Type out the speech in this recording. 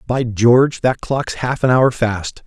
By George, that clock's half an hour fast.